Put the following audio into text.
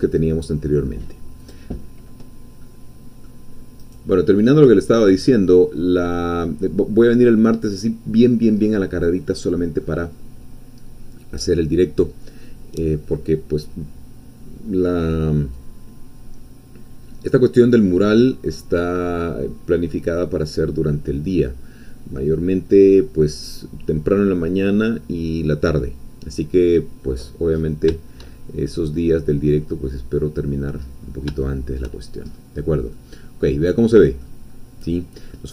que teníamos anteriormente. Bueno, terminando lo que le estaba diciendo, voy a venir el martes así bien a la carrerita solamente para hacer el directo, porque pues esta cuestión del mural está planificada para hacer durante el día, mayormente pues temprano en la mañana y la tarde, así que pues obviamente esos días del directo pues espero terminar un poquito antes la cuestión, ¿de acuerdo? Ok, vea cómo se ve, ¿sí?